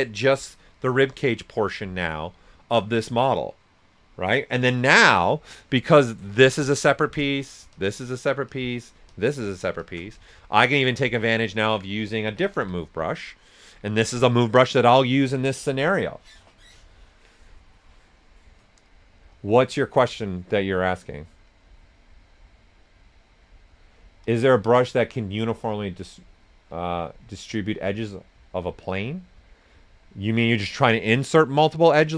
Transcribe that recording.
just the ribcage portion now of this model, right? And then now, because this is a separate piece, this is a separate piece, this is a separate piece, I can even take advantage now of using a different move brush. And this is a move brush that I'll use in this scenario. What's your question that you're asking? Is there a brush that can uniformly distribute edges of a plane? You mean you're just trying to insert multiple edges